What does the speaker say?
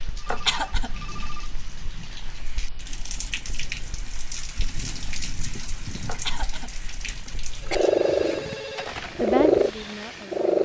The banker did not arrive.